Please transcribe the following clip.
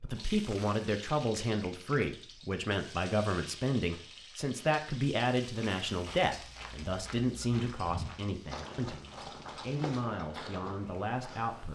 But the people wanted their troubles handled free, which meant by government spending, since that could be added to the national debt, and thus didn't seem to cost anything. 80 miles beyond the last outpost